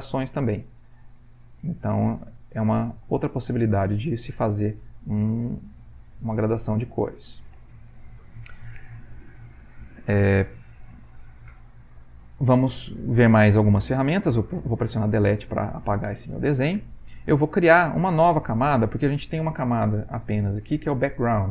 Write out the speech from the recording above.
ações também. Então, é uma outra possibilidade de se fazer uma gradação de cores. Vamos ver mais algumas ferramentas. Eu vou pressionar Delete para apagar esse meu desenho. Eu vou criar uma nova camada, porque a gente tem uma camada apenas aqui, que é o background.